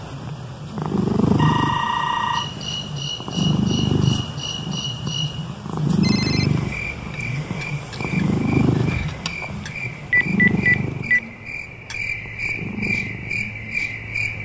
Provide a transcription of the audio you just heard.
(no speech)